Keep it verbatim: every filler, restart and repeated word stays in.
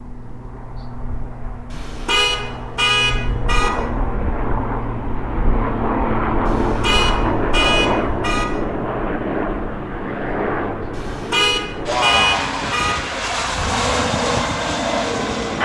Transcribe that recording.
(no speech)